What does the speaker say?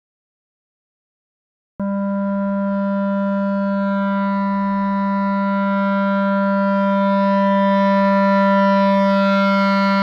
(no speech)